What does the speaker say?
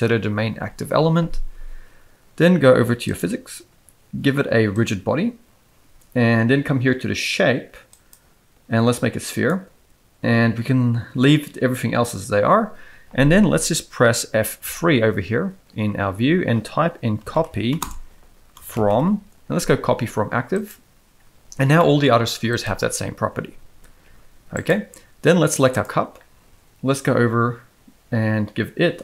DataDomain active element. Then go over to your physics, give it a rigid body, and then come here to the shape, and let's make a sphere. And we can leave everything else as they are. And then let's just press F3 over here in our view and type in copy from, and let's go copy from active. And now all the other spheres have that same property. Okay, then let's select our cup. Let's go over and give it